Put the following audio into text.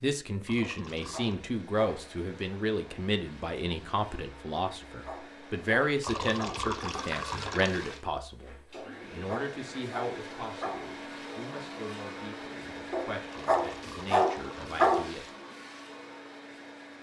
This confusion may seem too gross to have been really committed by any competent philosopher, but various attendant circumstances rendered it possible. In order to see how it was possible, we must go more deeply into the question as to the nature of ideas.